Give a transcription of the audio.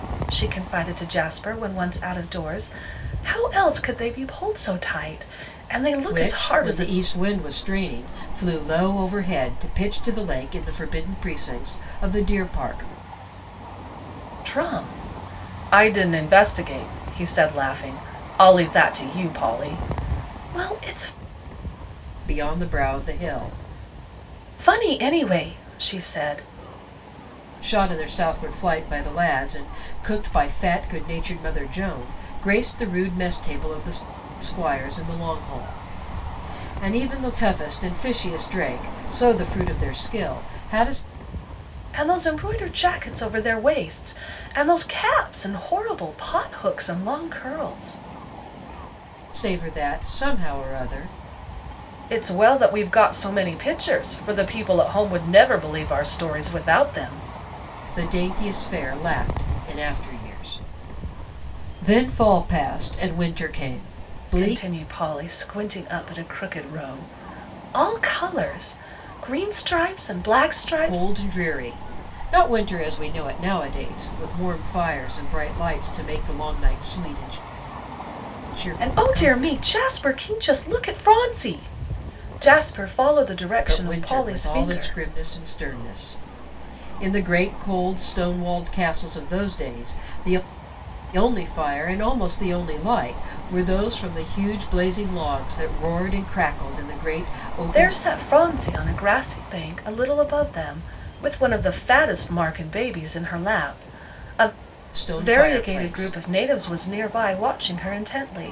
she confided to Jasper when once out of doors. How else could they be pulled so tight? And they look as hard as... the east wind was straining, flew low overhead to pitch to the lake in the forbidden precincts of the deer park. Drum. I didn't investigate, he said, laughing. I'll leave that to you, Polly. Well, it's... beyond the brow of the hill. Funny anyway, she said. Shot in their southward flight by the lads and cooked by fat, good-natured Mother Joan, graced the rude mess table of the squires in the long hall. And even the toughest and fishiest Drake, so the fruit of their skill, had a... And those embroidered jackets over their waists, and those caps and horrible pot hooks and long curls. Savor that, somehow or other. It's well that we've got so many pictures, for the people at home would never believe our stories without them. The daintiest fare lacked in after years. Then fall passed, and winter came. Bleak, continued Polly, squinting up at a crooked row. All colors. Green stripes and black stripes. Cold and dreary. Not winter as we know it nowadays, with warm fires and bright lights to make the long nights sweet and cheerful. And oh dear me, Jasper, can you just look at Phronsie? Jasper followed the direction of Polly's finger. All its grimness and sternness. In the great, cold, stone-walled castles of those days, the only fire and almost the only light were those from the huge blazing logs that roared and crackled in the great open... There sat Phronsie on a grassy bank a little above them, with one of the fattest Marken babies in her lap. A variegated group of natives was nearby, watching her intently.